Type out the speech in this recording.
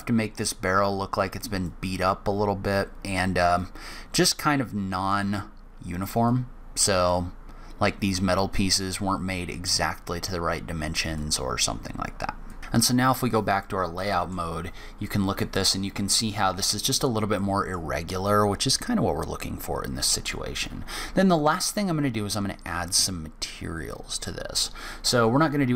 to make this barrel look like it's been beat up a little bit and just kind of non-uniform. So like these metal pieces weren't made exactly to the right dimensions or something like that. And so now if we go back to our layout mode, you can look at this and you can see how this is just a little bit more irregular, which is kind of what we're looking for in this situation. Then the last thing I'm going to do is I'm going to add some materials to this. So we're not going to do